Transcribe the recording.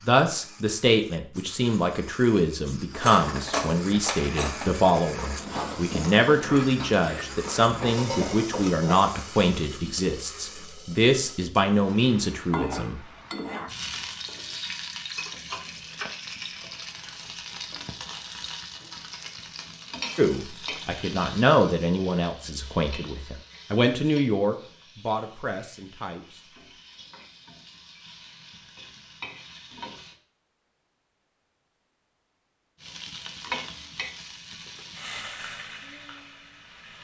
Thus, the statement, which seemed like a truism, becomes, when restated, the following: we can never truly judge that something with which we are not acquainted exists. This is by no means a truism. True, I could not know that anyone else is acquainted with him. I went to New York, bought a press and types,